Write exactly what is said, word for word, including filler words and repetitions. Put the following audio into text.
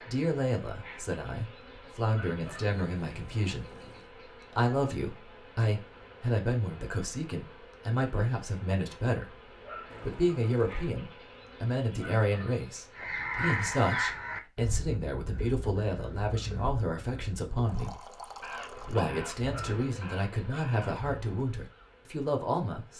"Dear Layla," said I, floundering and stammering in my confusion. "I love you. I, had I been one of the Kosekin, I might perhaps have managed better. But being a European, a man of the Aryan race, being such, and sitting there with the beautiful Layla lavishing all her affections upon me, why, it stands to reason that I could not have the heart to wound her. If you love Alma,